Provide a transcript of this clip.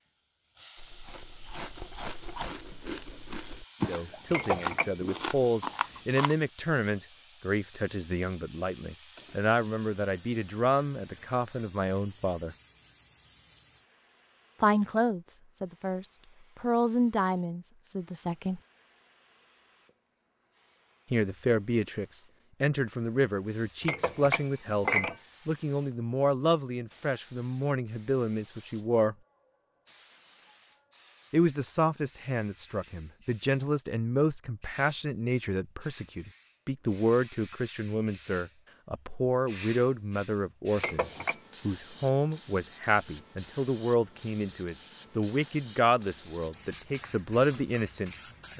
Tilting at each other with poles. In a mimic tournament, grief touches the young but lightly, and I remember that I beat a drum at the coffin of my own father. Fine clothes, said the first. Pearls and diamonds, said the second. Here the fair Beatrix entered from the river with her cheeks flushing with health and looking only the more lovely and fresh for the mourning habiliments which she wore. It was the softest hand that struck him, the gentlest and most compassionate nature that persecuted. Speak the word to a Christian woman, sir, a poor, widowed mother of orphans, whose home was happy until the world came into it, the wicked, godless world that takes the blood of the innocent